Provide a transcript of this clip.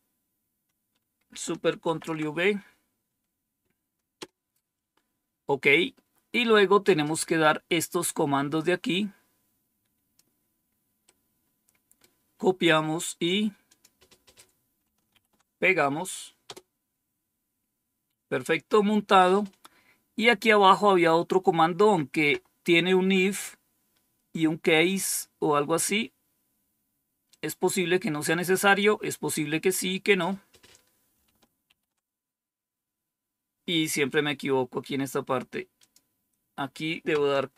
Super Control V. Ok. Y luego tenemos que dar estos comandos de aquí. Copiamos y pegamos. Perfecto, montado. Y aquí abajo había otro comando que tiene un if y un case o algo así. Es posible que no sea necesario, es posible que sí, que no. Y siempre me equivoco aquí en esta parte. Aquí debo dar